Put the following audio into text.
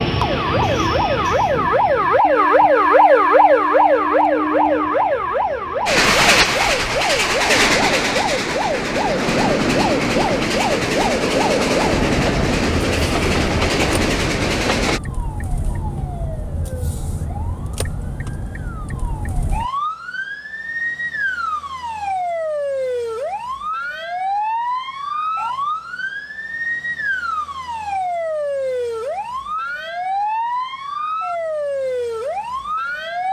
(no speech)